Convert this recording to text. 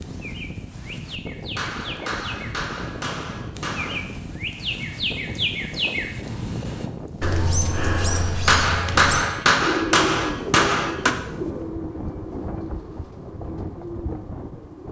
(no speech)